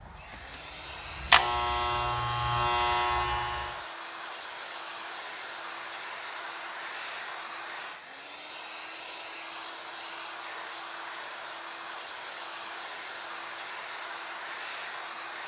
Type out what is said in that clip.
(no speech)